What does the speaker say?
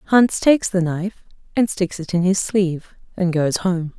Hans takes the knife and sticks it in his sleeve and goes home.